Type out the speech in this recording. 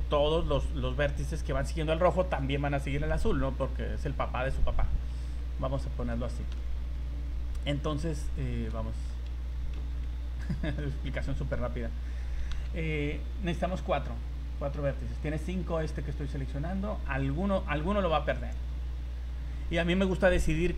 todos los vértices que van siguiendo el rojo también van a seguir el azul, ¿no? Porque es el papá de su papá. Vamos a ponerlo así. Entonces, vamos. Explicación súper rápida. Necesitamos 4 vértices. Tiene 5 que estoy seleccionando. Alguno lo va a perder. Y a mí me gusta decidir